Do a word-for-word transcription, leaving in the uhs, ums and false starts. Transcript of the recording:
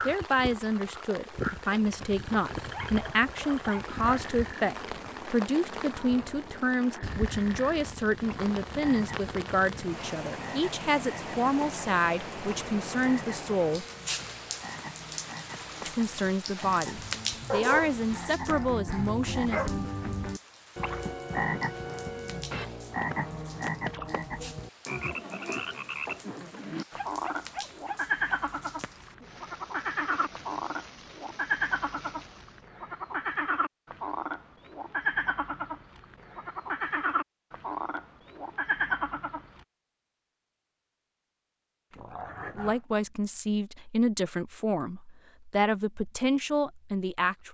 Thereby is understood, if I mistake not, an action from cause to effect, produced between two terms which enjoy a certain independence with regard to each other. Each has its formal side, which concerns the soul, which concerns the body. They are as inseparable as motion and likewise conceived in a different form, that of the potential and the actual.